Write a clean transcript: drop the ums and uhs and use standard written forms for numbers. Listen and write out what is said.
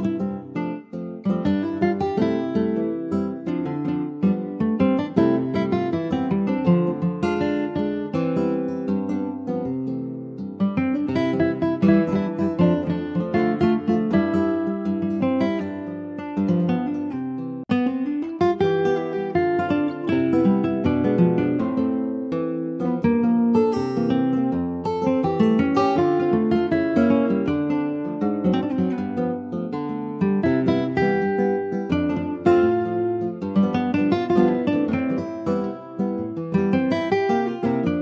(no speech)